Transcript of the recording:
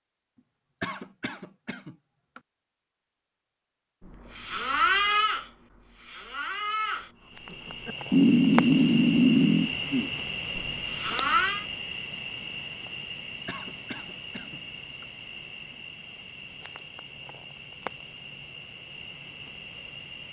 (no speech)